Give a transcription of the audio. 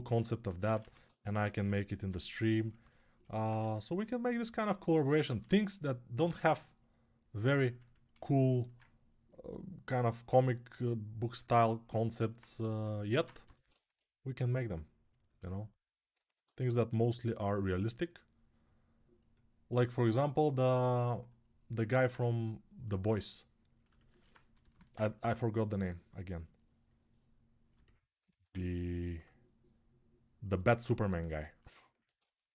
concept of that, and I can make it in the stream. So we can make this kind of collaboration, things that don't have very cool kind of comic book style concepts yet. We can make them, you know, things that mostly are realistic. Like, for example, the guy from The Boys. I forgot the name again. The bad Superman guy.